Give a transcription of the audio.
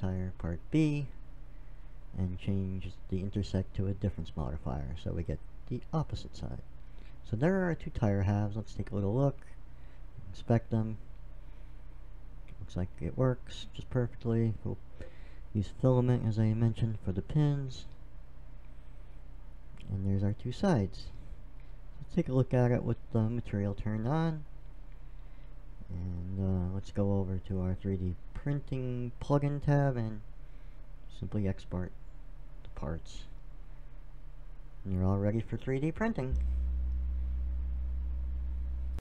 tire part B and change the intersect to a difference modifier so we get the opposite side. So there are our two tire halves. Let's take a little look, inspect them. Looks like it works just perfectly. We'll use filament as I mentioned for the pins, and there's our two sides. Let's take a look at it with the material turned on, and let's go over to our 3D printing plugin tab and simply export the parts, and you're all ready for 3D printing.